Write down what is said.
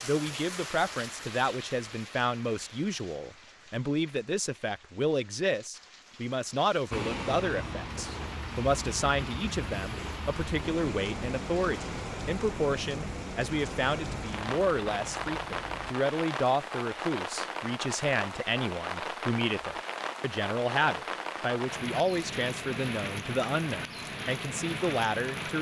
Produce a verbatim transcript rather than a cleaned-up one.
though we give the preference to that which has been found most usual, and believe that this effect will exist, we must not overlook the other effects, but must assign to each of them a particular weight and authority, in proportion as we have found it to be more or less frequent. Readily doth the recluse reach his hand to anyone who meeteth him, a general habit, by which we always transfer the known to the unknown, and conceive the latter to